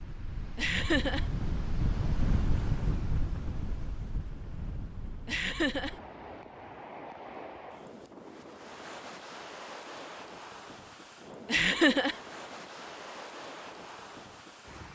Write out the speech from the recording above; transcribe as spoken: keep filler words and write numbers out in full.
(no speech)